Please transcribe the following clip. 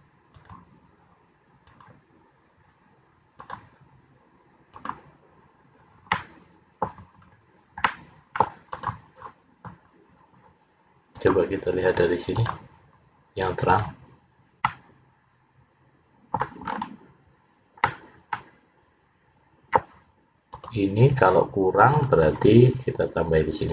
Coba kita lihat dari sini yang terang. Ini kalau kurang berarti kita tambah di sini.